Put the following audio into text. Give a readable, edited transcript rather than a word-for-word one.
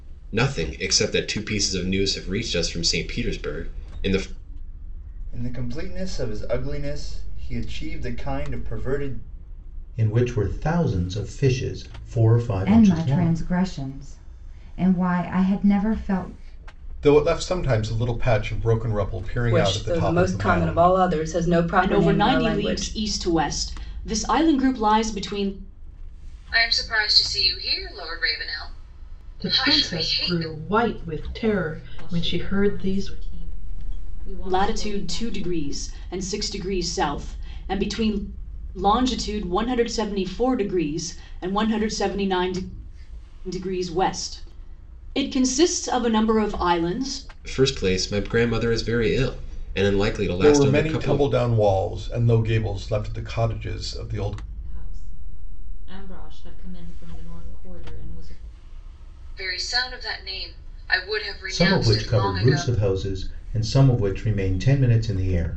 Nothing, except that 2 pieces of news have reached us from St. Petersburg. In the completeness of his ugliness, he achieved a kind of perverted... in which were thousands of fishes 4 or 5 inches long. And my transgressions, and why I had never felt... Though it left sometimes a little patch of broken rubble peering out at the top of the mountain. Which, though the most common of all others, has no proper name in our language. Over 90 leagues east to west, this island group lies between... I am surprised to see you here, Lord Ravenel. The princess grew white with terror when she heard these... Latitude 2 degrees and 6 degrees south, and between longitude 174 degrees and 179 degrees west. It consists of a number of islands. First place, my grandmother is very ill, and unlikely to last another couple... There were many tumble-down walls and low gables left at the cottages of the old house. Ambrosch had come in from the north quarter and was... Very sound of that name. I would have renounced it long ago. Some of which covered roofs of houses, and some of which remained 10 minutes in the air.